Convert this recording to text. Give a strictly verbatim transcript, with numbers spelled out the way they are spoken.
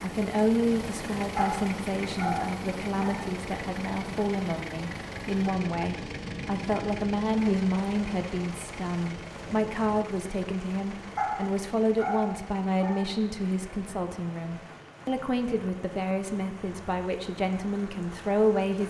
I can only describe my sensations under the calamities that had now fallen on me in one way. I felt like a man whose mind had been stunned. My card was taken to him, and was followed at once by my admission to his consulting room. Well acquainted with the various methods by which a gentleman can throw away his